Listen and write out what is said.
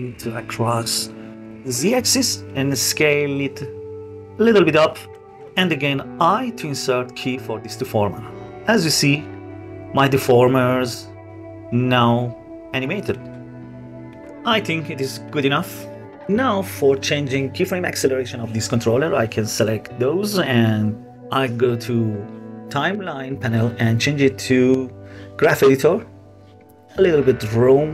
across the z-axis and scale it a little bit up, and again I to insert key for this deformer. As you see, my deformers now animated. I think it is good enough. Now for changing keyframe acceleration of this controller, I can select those and I go to timeline panel and change it to graph editor, a little bit room